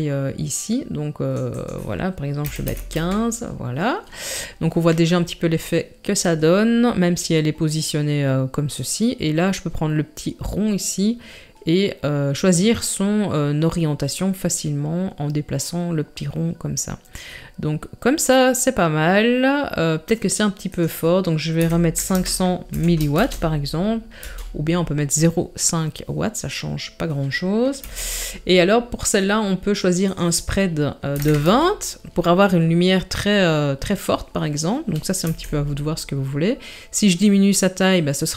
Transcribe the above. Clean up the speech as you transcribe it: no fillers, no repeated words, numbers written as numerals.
ici, donc voilà, par exemple je vais mettre 15, voilà, donc on voit déjà un petit peu l'effet que ça donne, même si elle est positionnée comme ceci, et là je peux prendre le petit rond ici et choisir son orientation facilement en déplaçant le petit rond comme ça. Donc comme ça c'est pas mal, peut-être que c'est un petit peu fort, donc je vais remettre 500 milliwatts par exemple, ou bien on peut mettre 0,5 watts, ça change pas grand chose. Et alors pour celle-là on peut choisir un spread de 20 pour avoir une lumière très forte par exemple, donc ça c'est un petit peu à vous de voir ce que vous voulez. Si je diminue sa taille, bah, ce sera